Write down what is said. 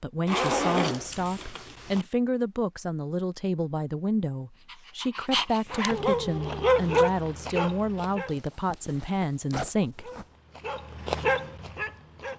But when she saw him stop and finger the books on the little table by the window, she crept back to her kitchen and rattled still more loudly the pots and pans in the sink.